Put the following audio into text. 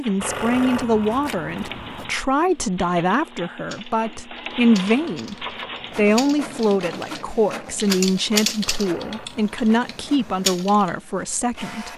and sprang into the water and tried to dive after her, but in vain. They only floated like corks in the enchanted pool and could not keep underwater for a second.